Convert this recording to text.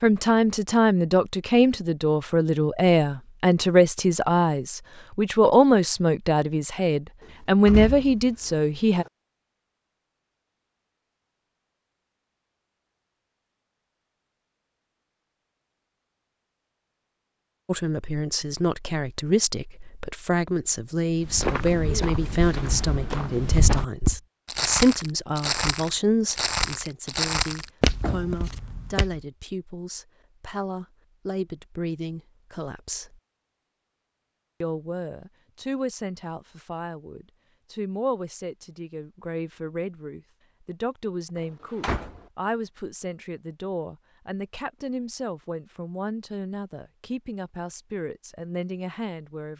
From time to time the doctor came to the door for a little air, and to rest his eyes, which were almost smoked out of his head, and whenever he did so he had autumn appearances not characteristic, but fragments of leaves or berries may be found in the stomach and intestines. The symptoms are convulsions, insensibility, coma, dilated pupils, pallor, laboured breathing, collapse. Were 2 were sent out for firewood, 2 more were set to dig a grave for Redruth. The doctor was named Cook, I was put sentry at the door, and the captain himself went from one to another, keeping up our spirits and lending a hand wherever